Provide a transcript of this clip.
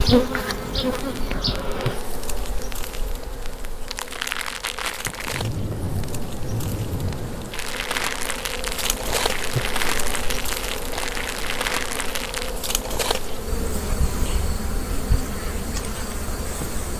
(no speech)